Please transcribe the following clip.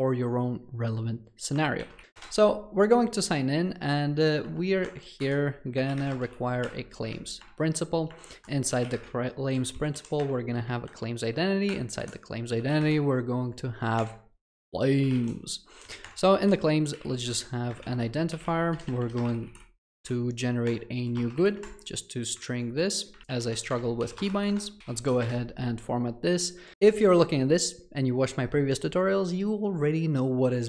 or your own relevant scenario. So we're going to sign in, and we are here gonna require a claims principal. Inside the claims principal, we're gonna have a claims identity. Inside the claims identity, we're going to have claims. So in the claims, let's just have an identifier. We're going to generate a new good just to string this as I struggle with keybinds. Let's go ahead and format this. If you're looking at this and you watched my previous tutorials, you already know what is